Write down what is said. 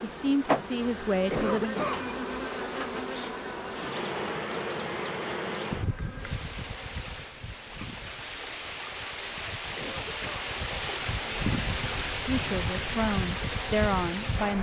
He seemed to see his way to living. Future will throne thereon by